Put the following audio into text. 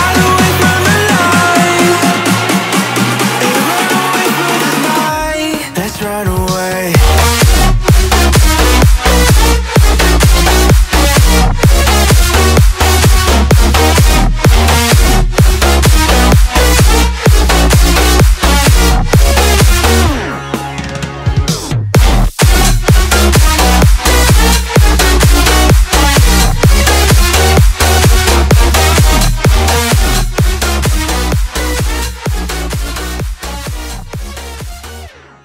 (no speech)